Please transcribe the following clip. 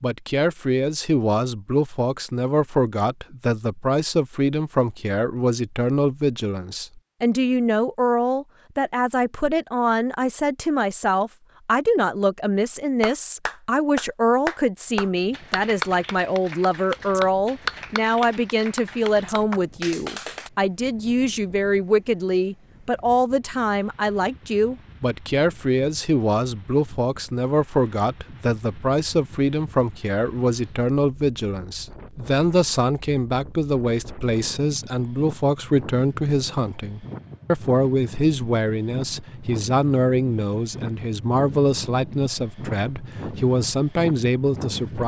But carefree as he was, Blue Fox never forgot that the price of freedom from care was eternal vigilance. And do you know, Earl, that as I put it on, I said to myself, I do not look amiss in this. I wish Earl could see me. That is like my old lover, Earl. Now I begin to feel at home with you. I did use you very wickedly, but all the time I liked you. But carefree as he was, Blue Fox never forgot that the price of freedom from care was eternal vigilance. Then the sun came back to the waste places, and Blue Fox returned to his hunting. Therefore, with his wariness, his unerring nose, and his marvelous lightness of tread, he was sometimes able to surprise